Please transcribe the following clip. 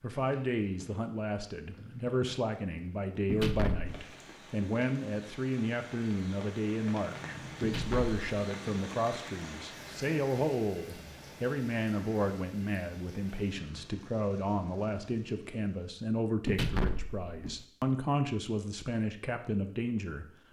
For 5 days the hunt lasted, never slackening by day or by night. And when, at 3 in the afternoon of a day in March, Drake's brother shouted from the cross trees, "Sail ho!" every man aboard went mad with impatience to crowd on the last inch of canvas and overtake the rich prize. Unconscious was the Spanish captain of danger,